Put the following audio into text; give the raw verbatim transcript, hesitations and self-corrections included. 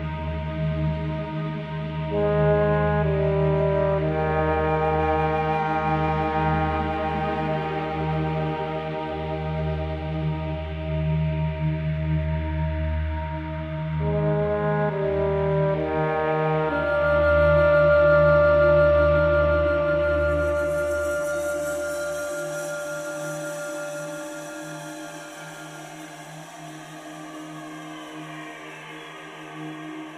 (no speech)